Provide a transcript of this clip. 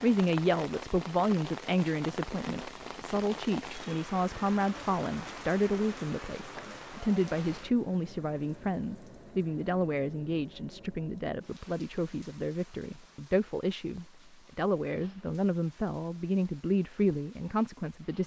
raising a yell that spoke volumes of anger and disappointment. Subtle Cheech, when he saw his comrades fallen, darted away from the place, attended by his 2 only surviving friends, leaving the Delawares engaged in stripping the dead of the bloody trophies of their victory. Of doubtful issue, the Delawares, though none of them fell, beginning to bleed freely, in consequence of the